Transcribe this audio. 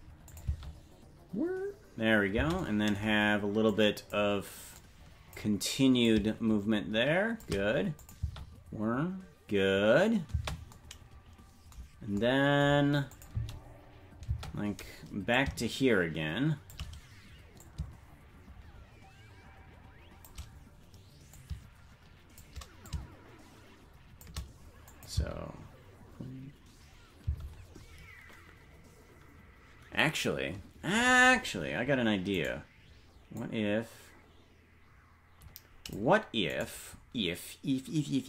There we go, and then have a little bit of continued movement there. Good. Good. And then, like, back to here again. So, actually, I got an idea. What if